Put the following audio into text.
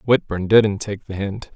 Whitburn didn't take the hint.